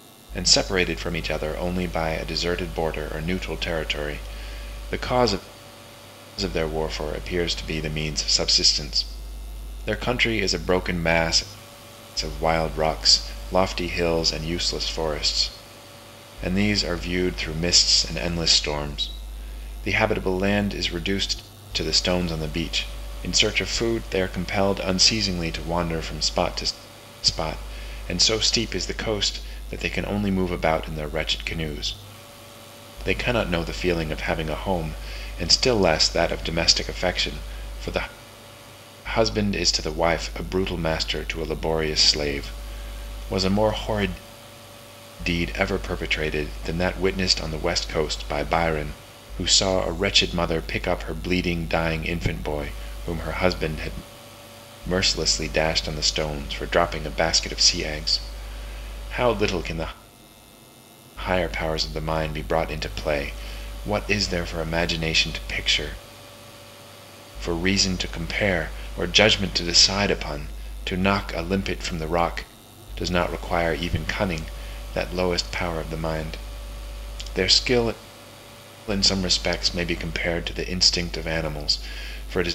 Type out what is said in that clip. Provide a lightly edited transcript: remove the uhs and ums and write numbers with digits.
and separated from each other only by a deserted border or neutral territory, the cause of their warfare appears to be the means of subsistence. Their country is a broken mass of wild rocks, lofty hills, and useless forests, and these are viewed through mists and endless storms. The habitable land is reduced to the stones on the beach. In search of food, they are compelled unceasingly to wander from spot to spot, and so steep is the coast that they can only move about in their wretched canoes. They cannot know the feeling of having a home, and still less that of domestic affection, for the husband is to the wife a brutal master to a laborious slave. Was a more horrid deed ever perpetrated than that witnessed on the west coast by Byron, who saw a wretched mother pick up her bleeding, dying infant boy, whom her husband had mercilessly dashed on the stones for dropping a basket of sea eggs? How little can the higher powers of the mind be brought into play? What is there for imagination to picture, for reason to compare, or judgment to decide upon? To knock a limpet from the rock does not require even cunning, that lowest power of the mind. Their skill in some respects may be compared to the instinct of animals, for it is